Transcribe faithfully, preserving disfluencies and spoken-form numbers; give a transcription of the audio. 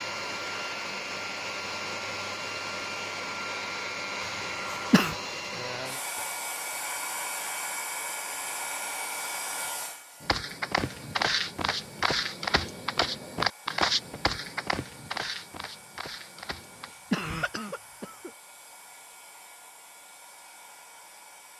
(no speech)